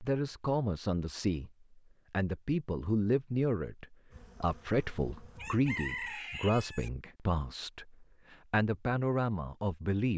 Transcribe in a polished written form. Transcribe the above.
There is commerce on the sea, and the people who live near it are fretful, greedy, grasping past, and the panorama of belief